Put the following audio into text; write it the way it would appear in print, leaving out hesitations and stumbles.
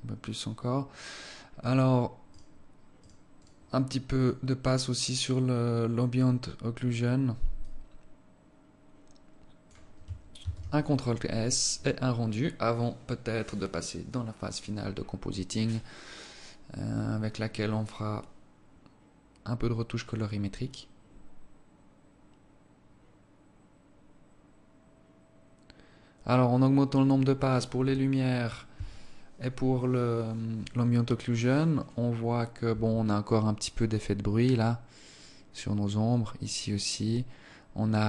un peu plus encore. Alors, un petit peu de passe aussi sur l'ambient occlusion. Un CTRL S et un rendu avant peut-être de passer dans la phase finale de compositing avec laquelle on fera un peu de retouche colorimétrique. Alors en augmentant le nombre de passes pour les lumières et pour l'ambient occlusion, on voit que bon, on a encore un petit peu d'effet de bruit là sur nos ombres, ici aussi. On a